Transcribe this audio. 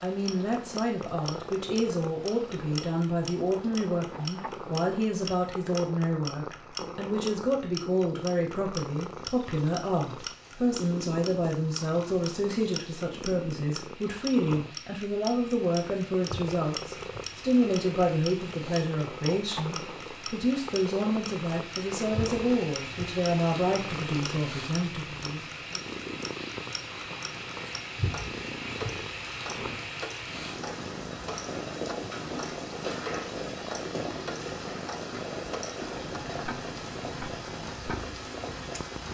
I mean that side of art which is or ought to be done by the ordinary workman while he is about his ordinary work, and which has got to be called very properly popular art. Persons either by themselves or associated for such purposes would freely, and for the love of the work and for its results, stimulated by the hope of the pleasure of creation, produce those ornaments of life for the service of all which they are now bribed to produce or pretend to produce.